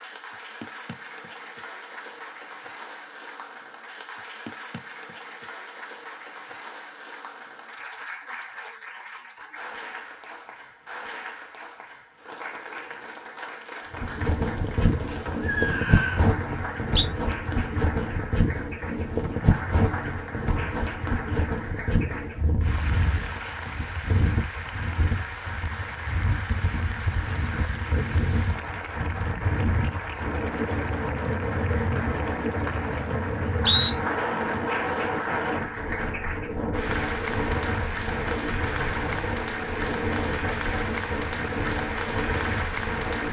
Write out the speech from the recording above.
(no speech)